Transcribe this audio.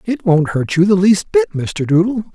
It won't hurt you the least bit, Mr. Doodle.